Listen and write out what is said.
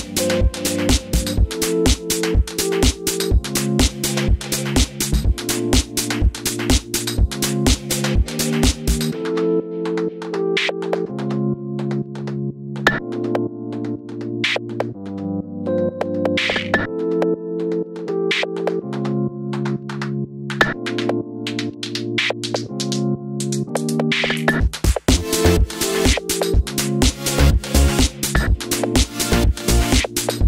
(no speech)